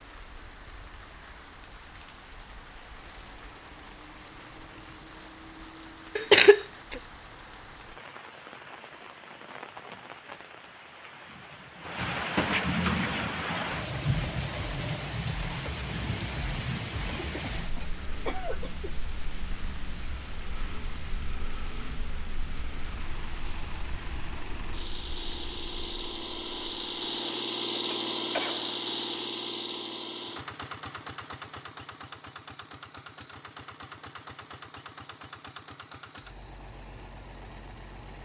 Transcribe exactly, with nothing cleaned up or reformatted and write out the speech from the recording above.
(no speech)